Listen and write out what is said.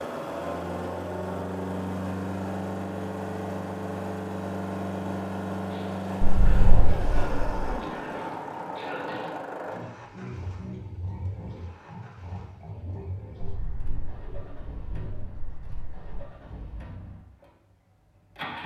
(no speech)